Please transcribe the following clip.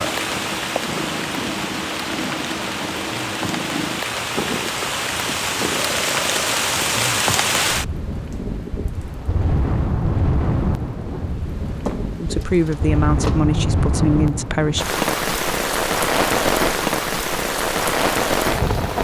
To approve of the amount of money she's putting into Perish.